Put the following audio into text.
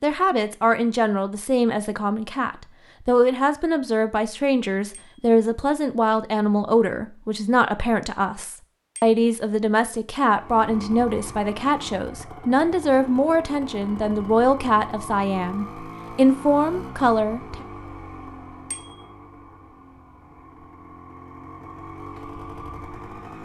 Their habits are in general the same as the common cat, though it has been observed by strangers there is a pleasant wild animal odor, which is not apparent to us. Varieties of the domestic cat brought into notice by the cat shows. None deserve more attention than the Royal Cat of Siam. In form, color,